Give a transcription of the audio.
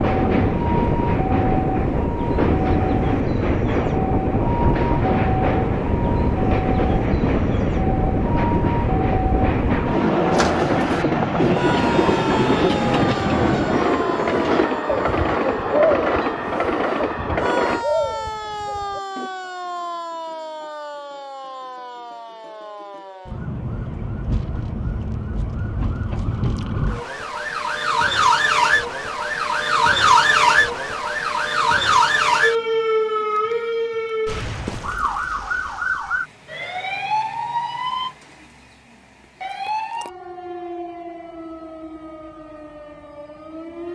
(no speech)